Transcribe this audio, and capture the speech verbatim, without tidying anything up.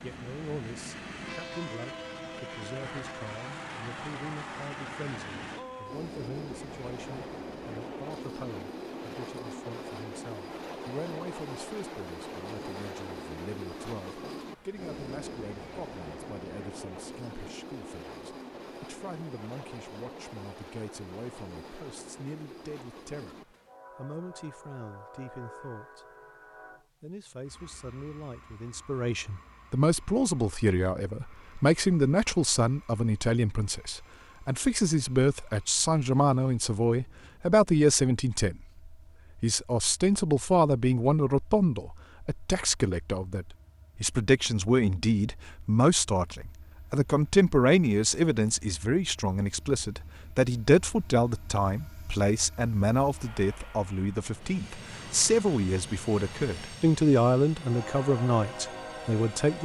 Yet no illness, Captain Blood could preserve his calm and reproving the crowded frenzy of one for whom the situation had half the power of which it was fraught for himself. He ran away from his first boarding school at the age of eleven or twelve, getting up a masquerade of goblins by the aid of some scampish schoolfellows, which frightened the monkish watchmen of the gates away from their posts, nearly dead with terror. A moment he frowned, deep in thought. Then his face was suddenly alight with inspiration. The most plausible theory, however, makes him the natural son of an Italian princess, and fixes his birth at San Germano in Savoy about the year seventeen ten. His ostensible father being one Rotondo, a tax collector of that. His predictions were indeed most startling, and the contemporaneous evidence is very strong and explicit that he did foretell the time, place and manner of the death of Louis the fifteenth, several years before it occurred. Into the island under cover of night, they would take